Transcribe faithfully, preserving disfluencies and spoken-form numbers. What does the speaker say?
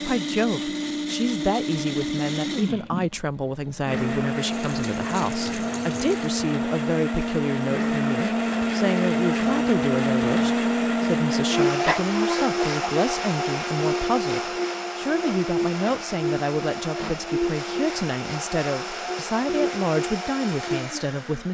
By Jove, she's that easy with men that even I tremble with anxiety whenever she comes into the house. I did receive a very peculiar note from you, saying that you would gladly do as I wished, said Missus Shaw, beginning herself to look less angry and more puzzled. Surely you got my note saying that I would let Jockobinski pray here tonight instead of... Society at large would dine with me instead of with